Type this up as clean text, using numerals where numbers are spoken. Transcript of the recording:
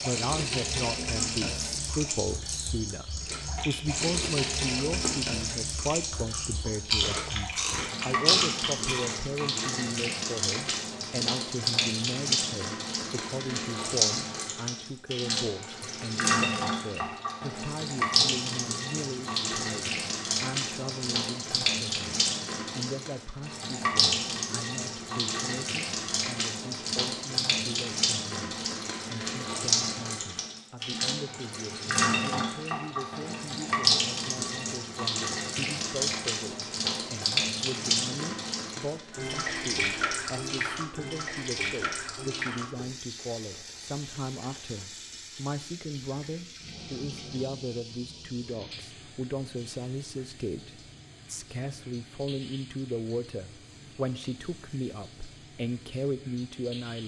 but I have not had this crippled sooner. It's because my curiosity has quite gone compared to a peak. I ordered popular parent TV made for him, and after having married him, according to form, I took her on board and began affair. The time is nearly expired. I'm traveling in constantly, and as I passed this way, I met his native and a good old man who was complete, and he stand smiling. At the end of the year, I returned with the same condition as my uncle's brother. He disposed of it, and with the money, bought a city and was suitable to the faith that he designed to follow. Sometime after, my second brother, who is the other of these two dogs, would also sell his estate, scarcely falling into the water, when she took me up and carried me to an island.